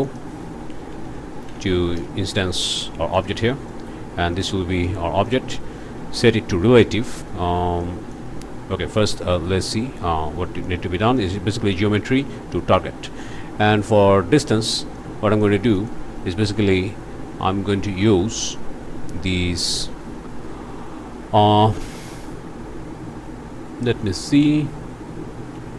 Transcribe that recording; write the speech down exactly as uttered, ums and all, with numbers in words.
to instance our object here, and this will be our object. Set it to relative. Um, okay, first uh, let's see uh, what need to be done is basically geometry to target, and for distance what I'm going to do is basically I'm going to use these uh, let me see